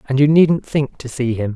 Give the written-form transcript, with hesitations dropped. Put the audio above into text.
and you needn't think to see him.